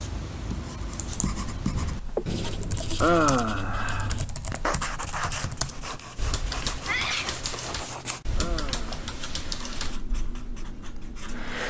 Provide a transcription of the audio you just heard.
(no speech)